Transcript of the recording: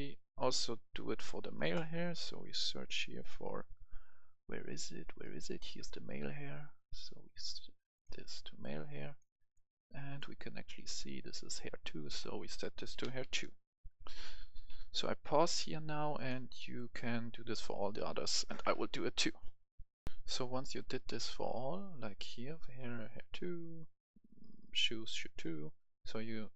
also do it for the male hair. So we search here for, where is it? Here's the male hair. So we set this to male hair, and we can actually see this is hair 2, so we set this to hair 2. So I pause here now, and you can do this for all the others, and I will do it too. So once you did this for all, like here, hair 2, shoes 2, so you